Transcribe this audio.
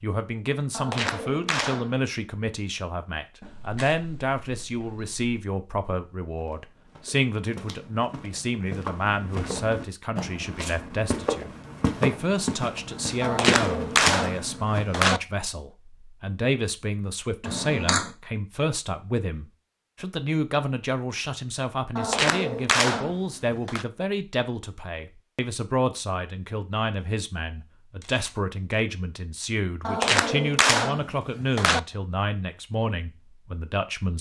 You have been given something for food until the military committee shall have met, and then doubtless you will receive your proper reward, seeing that it would not be seemly that a man who has served his country should be left destitute. They first touched at Sierra Leone, where they espied a large vessel, and Davis, being the swifter sailor, came first up with him. Should the new Governor-General shut himself up in his study and give no balls, there will be the very devil to pay. Davis a broadside and killed 9 of his men. A desperate engagement ensued, which continued from 1 o'clock at noon until 9 next morning, when the Dutchman